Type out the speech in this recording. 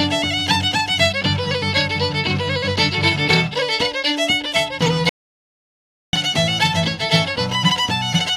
(no speech)